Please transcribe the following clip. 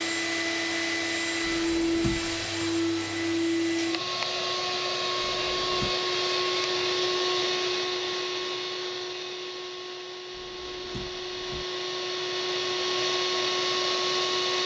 (no speech)